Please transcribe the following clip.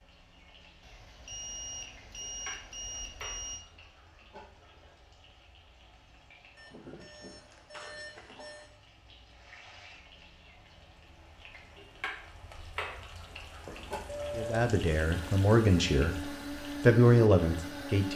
Aberdare, a Morganshire, February 11th, 18